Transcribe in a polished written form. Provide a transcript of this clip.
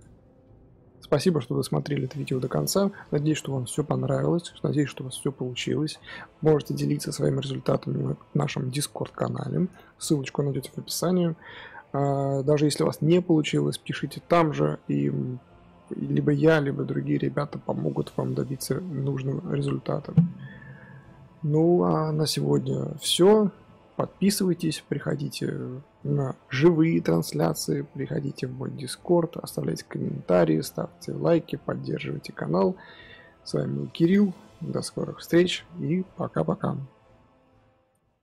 Спасибо, что досмотрели это видео до конца. Надеюсь, что вам все понравилось. Надеюсь, что у вас все получилось. Можете делиться своими результатами в нашем Discord-канале. Ссылочку найдете в описании. Даже если у вас не получилось, пишите там же, и либо я, либо другие ребята помогут вам добиться нужного результата. Ну а на сегодня все. Подписывайтесь, приходите на живые трансляции, приходите в мой Discord, оставляйте комментарии, ставьте лайки, поддерживайте канал. С вами был Кирилл. До скорых встреч и пока-пока.